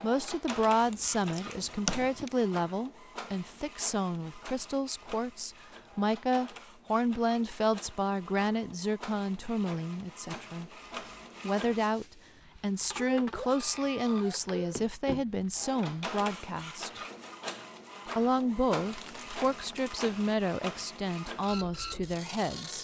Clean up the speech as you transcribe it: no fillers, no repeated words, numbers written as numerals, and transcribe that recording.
Most of the broad summit is comparatively level and thick sown with crystals, quartz, mica, hornblende, feldspar, granite, zircon, tourmaline, etc., weathered out and strewn closely and loosely as if they had been sown broadcast. Along both, forked strips of meadow extend almost to their heads,